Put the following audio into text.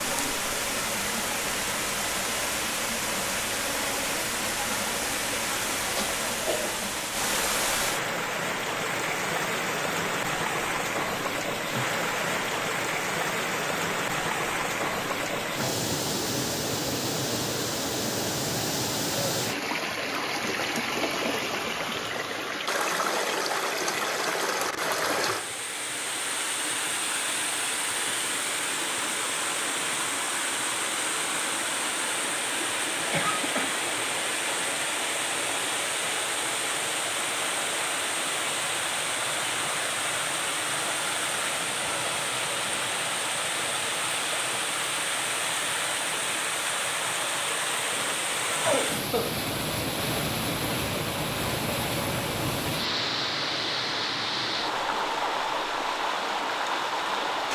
(no speech)